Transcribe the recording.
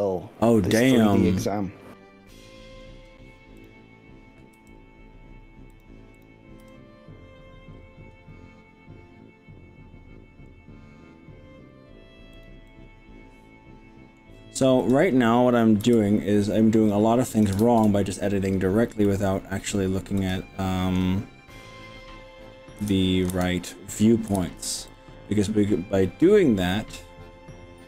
Oh, damn. 3D exam. So right now what I'm doing is I'm doing a lot of things wrong by just editing directly without actually looking at the right viewpoints. Because by doing that,